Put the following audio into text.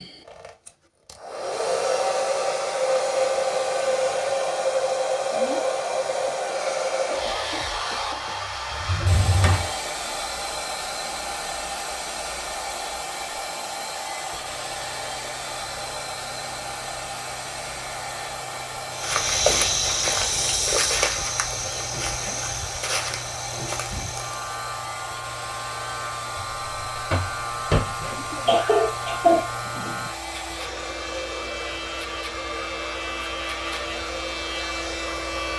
(no speech)